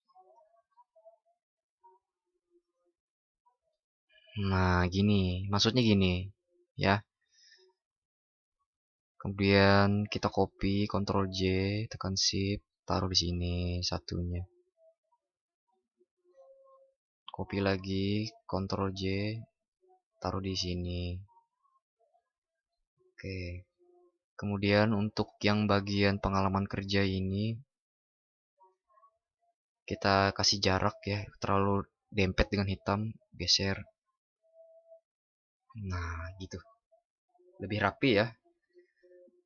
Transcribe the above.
Nah, gini, maksudnya gini, ya. Kemudian kita copy, Ctrl J, tekan Shift, taruh di sini satunya. Copy lagi, Ctrl J, taruh di sini. Oke. Kemudian untuk yang bagian pengalaman kerja ini kita kasih jarak ya, terlalu dempet dengan hitam, geser. Nah, gitu. Lebih rapi ya.